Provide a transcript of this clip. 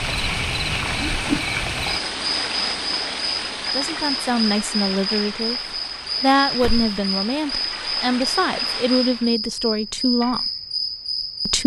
Doesn't that sound nice and alliterative? That wouldn't have been romantic. And besides, it would have made the story too long.